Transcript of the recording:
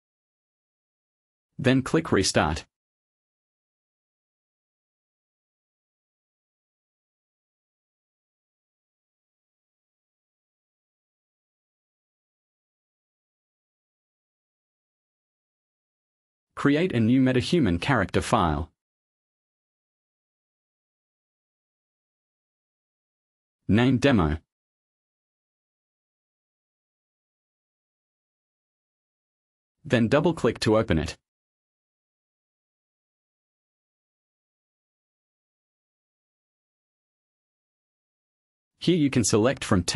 Then click Restart. Create a new MetaHuman character file. Name Demo. Then double-click to open it. Here you can select from